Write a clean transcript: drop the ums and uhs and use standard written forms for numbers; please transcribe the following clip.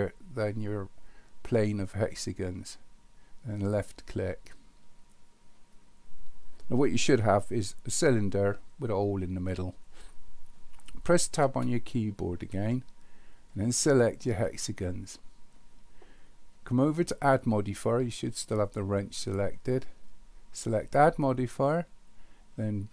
then your plane of hexagons, and left click. Now what you should have is a cylinder with a hole in the middle. Press tab on your keyboard again and then select your hexagons. Come over to add modifier, you should still have the wrench selected. Select add modifier, then